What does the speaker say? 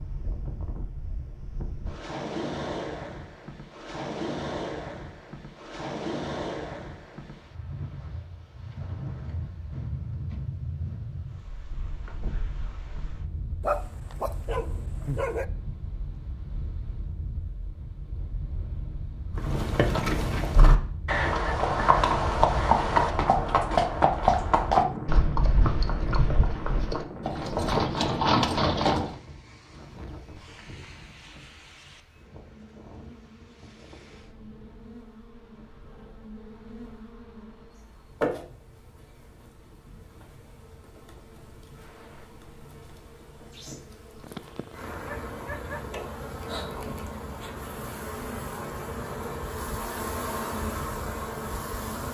(no speech)